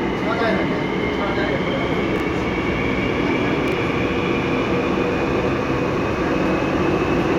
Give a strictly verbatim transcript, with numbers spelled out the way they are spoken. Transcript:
(no speech)